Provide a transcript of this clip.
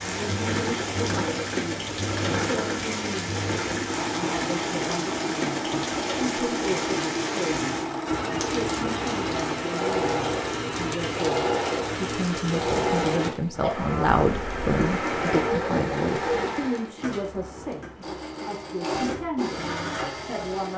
Himself loud for the dignified voice. She was a saint, as good as she can be, said one